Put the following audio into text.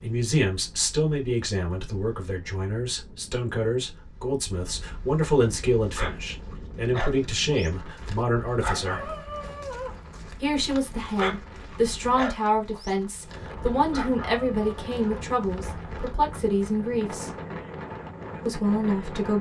In museums, still may be examined the work of their joiners, stonecutters, goldsmiths, wonderful in skill and finish, and in putting to shame the modern artificer. Here she was the head, the strong tower of defense, the one to whom everybody came with troubles, perplexities, and griefs. It was well enough to go